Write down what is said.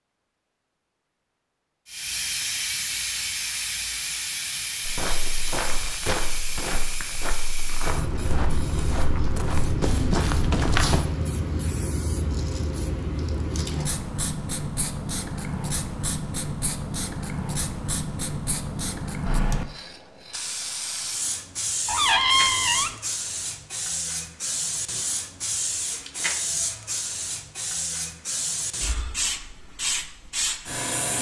(no speech)